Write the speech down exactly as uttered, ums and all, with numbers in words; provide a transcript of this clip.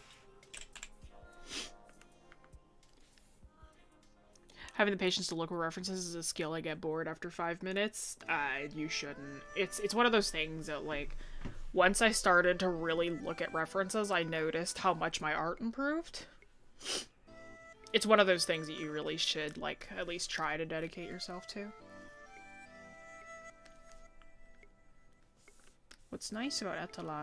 Having the patience to look at references is a skill I get bored after five minutes. Uh, you shouldn't. It's, it's one of those things that, like, once I started to really look at references, I noticed how much my art improved. It's one of those things that you really should, like, at least try to dedicate yourself to. What's nice about Etala